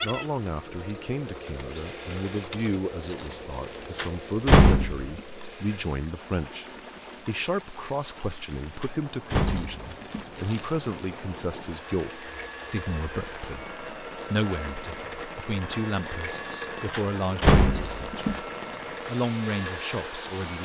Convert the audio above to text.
Not long after he came to Canada, and with a view, as it was thought, to some further treachery, rejoined the French. A sharp cross-questioning put him to confusion, and he presently confessed his guilt. Did more abruptly, nowhere in particular, between two lampposts before a large railway station. A long range of shops already